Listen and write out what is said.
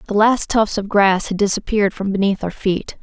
The last tufts of grass had disappeared from beneath our feet.